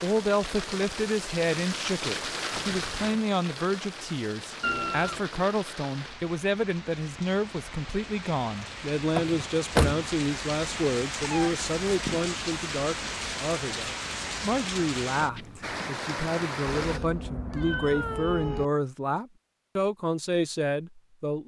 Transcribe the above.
Old Elphick lifted his head and shook it. He was plainly on the verge of tears. As for Cardlestone, it was evident that his nerve was completely gone. Ned Land was just pronouncing these last words when we were suddenly plunged into darkness. Marjorie laughed as she patted the little bunch of blue-gray fur in Dora's lap. So Conseil said, though